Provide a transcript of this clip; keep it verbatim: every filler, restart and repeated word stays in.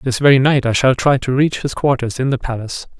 This very night I shall try to reach his quarters in the palace.